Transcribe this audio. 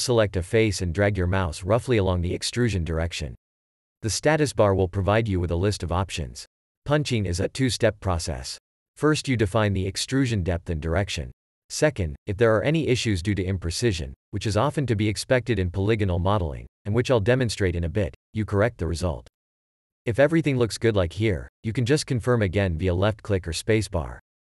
select a face and drag your mouse roughly along the extrusion direction. The status bar will provide you with a list of options. Punching is a two-step process. First, you define the extrusion depth and direction. Second, if there are any issues due to imprecision, which is often to be expected in polygonal modeling, and which I'll demonstrate in a bit, you correct the result. If everything looks good like here, you can just confirm again via left click or spacebar.